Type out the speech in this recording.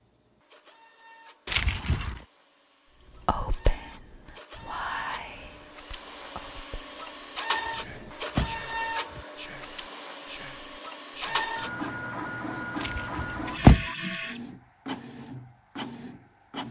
Open wide.